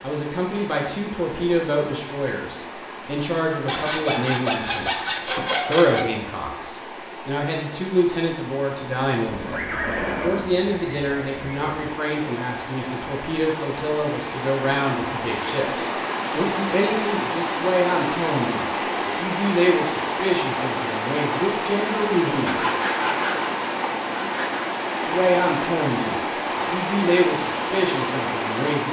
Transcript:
I was accompanied by 2 torpedo boat destroyers in charge of a couple of Navy lieutenants, thorough Gamecocks, and I had the 2 lieutenants aboard to dine with me. Towards the end of the dinner, they could not refrain from asking if the torpedo flotilla was to go round with the big ships. "Don't do anything just the way I'm telling you. If you do, they will suspicion something, and they won't join your review. The way I'm telling you. If you do, they will suspicion something, and they